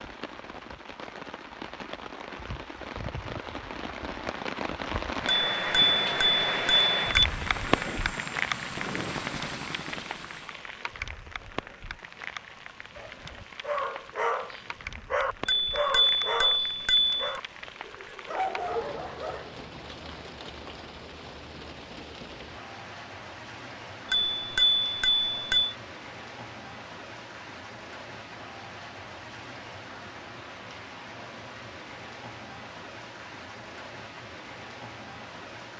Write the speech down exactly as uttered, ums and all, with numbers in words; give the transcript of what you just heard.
(no speech)